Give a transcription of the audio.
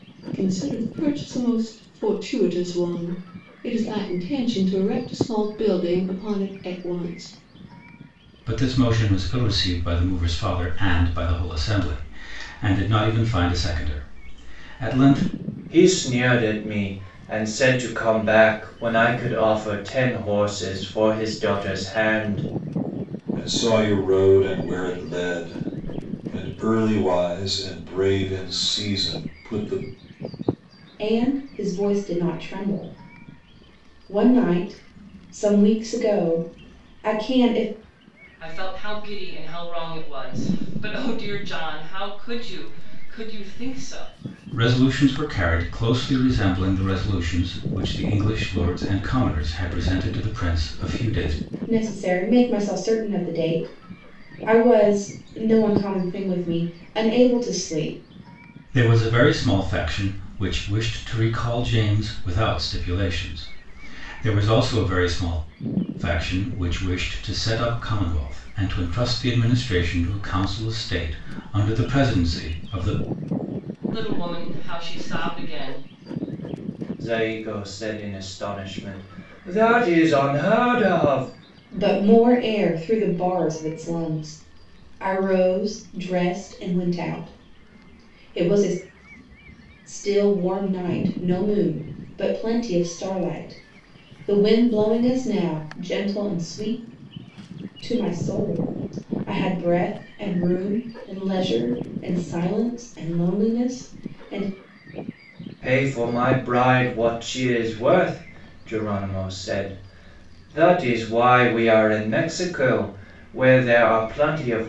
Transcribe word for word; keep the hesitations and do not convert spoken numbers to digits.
Consider the purchase a most fortuitous one. It is our intention to erect a small building upon it at once. But this motion was ill-received by the mover's father and by the whole assembly, and did not even find a seconder. At length he sneered at me, and said to come back when I could offer ten horses for his daughter's hand. I saw your road and where it led, and early wise and brave in season put the... And his voice did not tremble. One night, some weeks ago, I can't if... I felt how giddy and how wrong it was. But oh dear John, how could you? Could you think so? Resolutions were carried closely resembling the resolutions which the English lords and commoners had presented to the prince a few days necessary to make myself certain of the date. I was, no uncommon thing with me, unable to sleep. There was a very small faction which wished to recall James without stipulations. There was also a very small faction which wished to set up Commonwealth and to entrust the administration to a council of state under the presidency of the... Little woman, how she sobbed again. Zaiko said in astonishment, "That is unheard of." But more air through the bars of its lungs. I rose, dressed, and went out. It was a still, warm night, no moon, but plenty of starlight. The wind blowing us now, gentle and sweet to my soul. I had breath and room and leisure and silence and loneliness and... Pay for my bride what she is worth, Geronimo said. That is why we are in Mexico, where there are plenty of